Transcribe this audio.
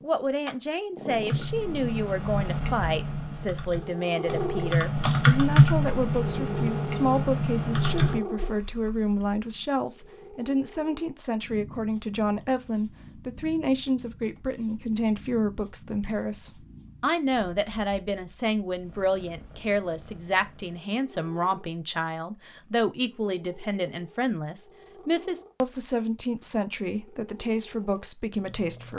"What would Aunt Jane say if she knew you were going to fight?" Cicely demanded of Peter. "It is natural that where books refused, small bookcases should be preferred to a room lined with shelves, and in the 17th century, according to John Evelyn, the three nations of Great Britain contained fewer books than Paris." I know that had I been a sanguine, brilliant, careless, exacting, handsome, romping child, though equally dependent and friendless, Mrs. of the 17th century, that the taste for books became a taste for